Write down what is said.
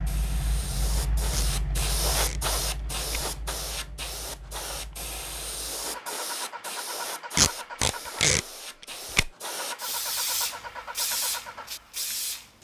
(no speech)